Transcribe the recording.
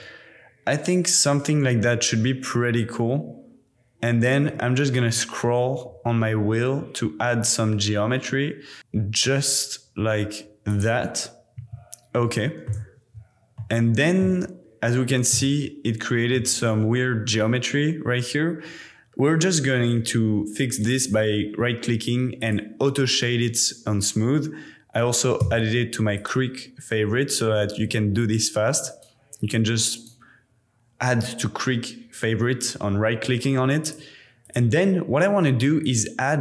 I think something like that should be pretty cool. And then I'm just going to scroll on my wheel to add some geometry, just like that. Okay. And then, as we can see, it created some weird geometry right here. We're just going to fix this by right-clicking and auto-shade it on smooth. I also added it to my Creek favorite so that you can do this fast. You can just add to Creek favorite on right-clicking on it. And then what I want to do is add